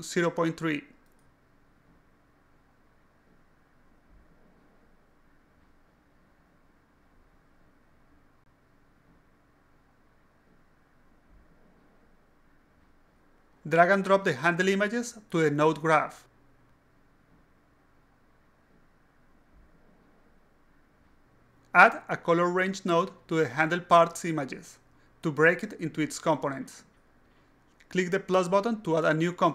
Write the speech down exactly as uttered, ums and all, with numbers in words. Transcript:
zero point three. Drag and drop the handle images to the node graph. Add a color range node to the handle parts images to break it into its components. Click the plus button to add a new component.